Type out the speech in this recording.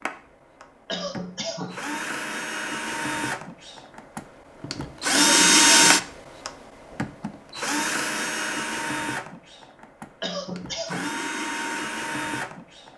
(no speech)